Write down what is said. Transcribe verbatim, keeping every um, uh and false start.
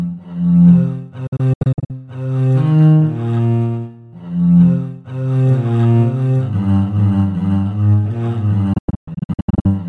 (no speech)